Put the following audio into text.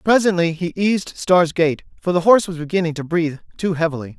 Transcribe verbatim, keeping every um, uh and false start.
Presently he eased Star's gait, for the horse was beginning to breathe too heavily.